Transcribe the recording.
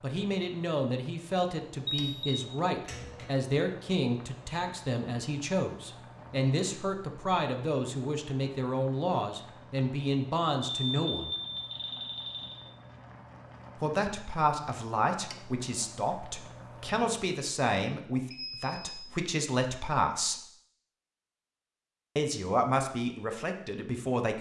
But he made it known that he felt it to be his right as their king to tax them as he chose. And this hurt the pride of those who wished to make their own laws and be in bonds to no one. For that part of light which is stopped cannot be the same with that which is let pass. Azure must be reflected before they